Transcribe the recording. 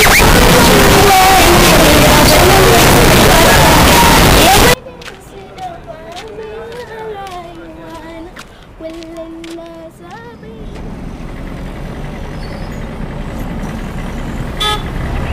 (no speech)